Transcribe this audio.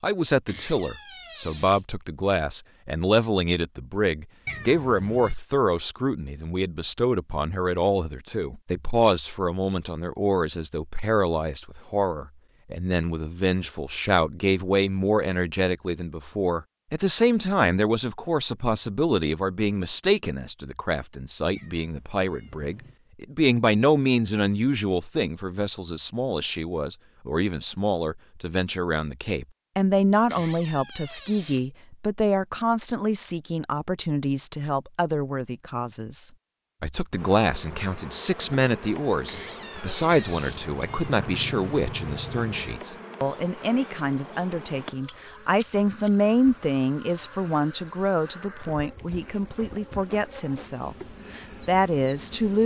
I was at the tiller, so Bob took the glass and, leveling it at the brig, gave her a more thorough scrutiny than we had bestowed upon her at all hitherto. They paused for a moment on their oars as though paralyzed with horror, and then with a vengeful shout gave way more energetically than before. At the same time, there was of course a possibility of our being mistaken as to the craft in sight being the pirate brig, it being by no means an unusual thing for vessels as small as she was, or even smaller, to venture around the Cape. And they not only help Tuskegee, but they are constantly seeking opportunities to help other worthy causes. I took the glass and counted 6 men at the oars, besides 1 or 2, I could not be sure which, in the stern sheets. In any kind of undertaking, I think the main thing is for one to grow to the point where he completely forgets himself. That is, to lose